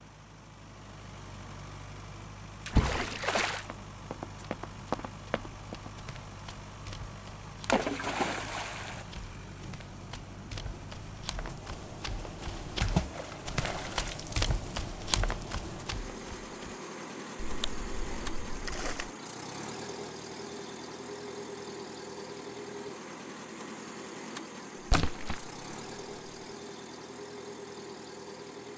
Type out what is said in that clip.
(no speech)